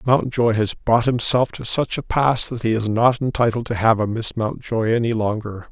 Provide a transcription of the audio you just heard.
Mountjoy has brought himself to such a pass that he is not entitled to have a Miss Mountjoy any longer.